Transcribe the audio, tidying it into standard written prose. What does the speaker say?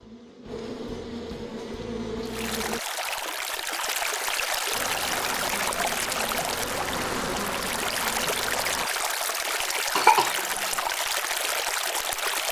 (no speech)